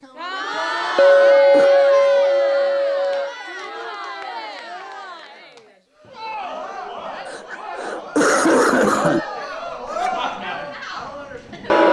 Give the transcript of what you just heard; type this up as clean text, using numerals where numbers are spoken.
(no speech)